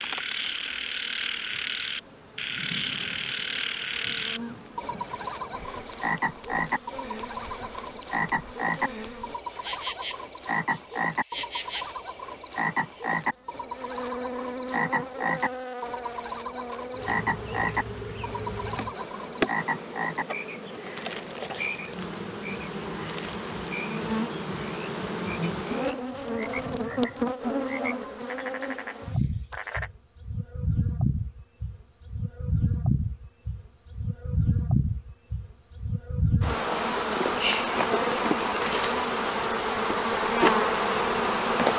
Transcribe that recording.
(no speech)